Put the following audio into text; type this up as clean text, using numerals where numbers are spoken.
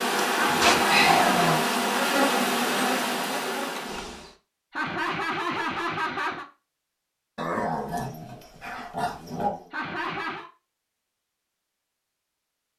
(no speech)